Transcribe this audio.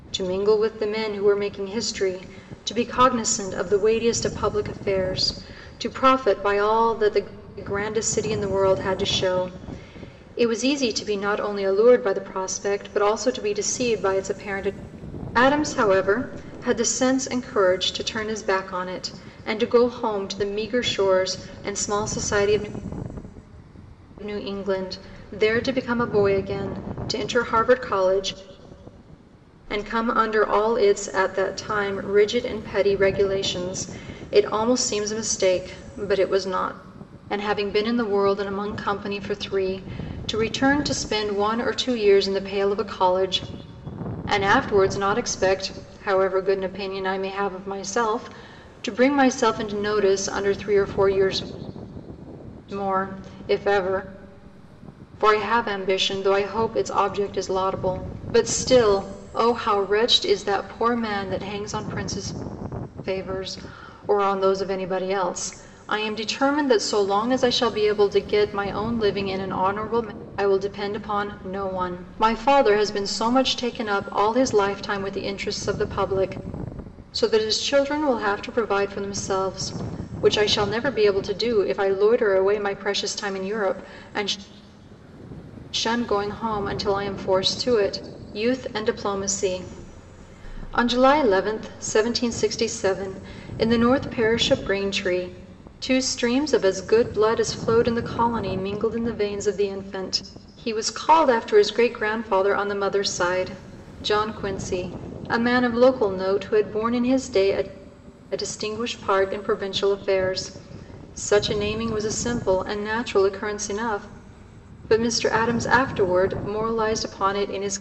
to mingle with the men who were making history, to be cognizant of the weightiest of public affairs, to profit by all that the grandest city in the world had to show. It was easy to be not only allured by the prospect, but also to be deceived by its apparent. Adams, however, had the sense and courage to turn his back on it, and to go home to the meager shores and small society of New England, there to become a boy again, to enter Harvard College, and come under all its, at that time, rigid and petty regulations. It almost seems a mistake, but it was not. And having been in the world and among company for 3, to return to spend 1 or 2 years in the pale of a college, and afterwards not expect, however good an opinion I may have of myself, to bring myself into notice under 3 or 4 years more, if ever. For I have ambition, though I hope its object is laudable. But still, oh, how wretched is that poor man that hangs on princes' favors, or on those of anybody else. I am determined that so long as I shall be able to get my own living in an honorable manner, I will depend upon no one. My father has been so much taken up all his lifetime with the interests of the public, so that his children will have to provide for themselves, which I shall never be able to do if I loiter away my precious time in Europe, and shun going home until I am forced to it. Youth and Diplomacy. On July 11th, 1767, in the North Parish of Braintree, 2 streams of as good blood as flowed in the colony mingled in the veins of the infant. He was called after his great-grandfather on the mother's side, John Quincy, a man of local note who had borne in his day a distinguished part in provincial affairs. Such a naming was a simple and natural occurrence enough, but Mr. Adams afterward moralized upon it in his